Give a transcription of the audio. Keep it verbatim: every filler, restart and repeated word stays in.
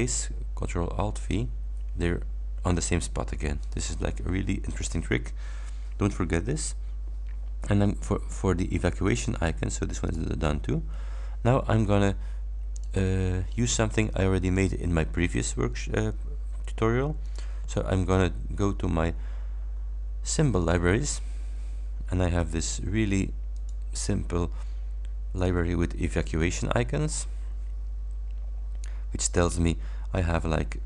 this, Control Alt V, they're on the same spot again. This is like a really interesting trick. Don't forget this. And then for for the evacuation icon, so this one is done too. Now I'm gonna uh, use something I already made in my previous work uh, tutorial. So I'm gonna go to my symbol libraries, and I have this really simple library with evacuation icons, which tells me I have like